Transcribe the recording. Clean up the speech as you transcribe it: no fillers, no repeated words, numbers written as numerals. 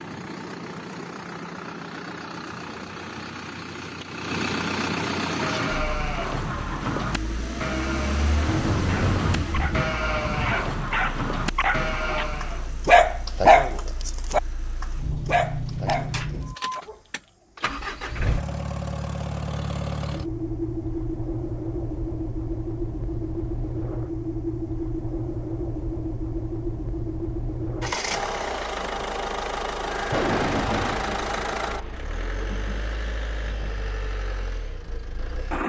(no speech)